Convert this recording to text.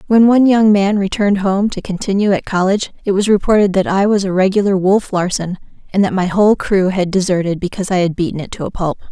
When one young man returned home to continue at college, it was reported that I was a regular Wolf Larson and that my whole crew had deserted because I had beaten it to a pulp.